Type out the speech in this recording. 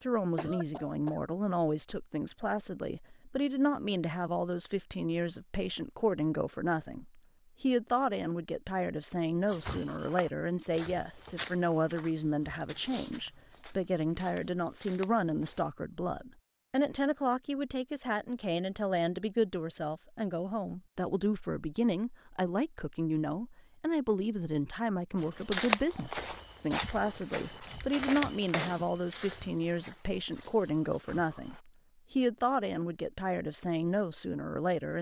Jerome was an easygoing mortal, and always took things placidly, but he did not mean to have all those 15 years of patient courting go for nothing. He had thought Anne would get tired of saying no sooner or later, and say yes, if for no other reason than to have a change, but getting tired did not seem to run in the Stockard blood. And at 10 o'clock he would take his hat and cane and tell Anne to be good to herself, and go home. "That will do for a beginning. I like cooking, you know, and I believe that in time I can work up a good business." Things placidly, but he did not mean to have all those 15 years of patient courting go for nothing. He had thought Anne would get tired of saying no sooner or later,